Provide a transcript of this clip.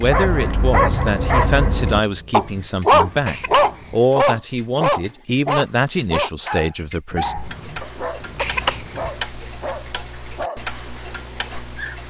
Whether it was that he fancied I was keeping something back, or that he wanted, even at that initial stage of the proceedings,